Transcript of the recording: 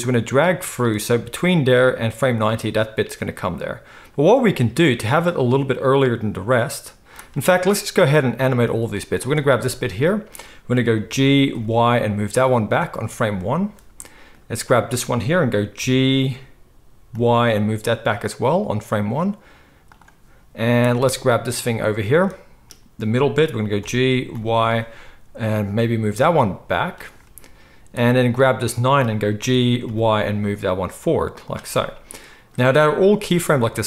going to drag through. So between there and frame 90, that bit's going to come there. But what we can do to have it a little bit earlier than the rest, in fact, let's just go ahead and animate all of these bits. We're going to grab this bit here. We're going to go G, Y, and move that one back on frame 1. Let's grab this one here and go G, Y, and move that back as well on frame 1. And let's grab this thing over here, the middle bit. We're going to go G, Y, and maybe move that one back. And then grab this 9 and go G, Y, and move that one forward, like so. Now they're all keyframed like this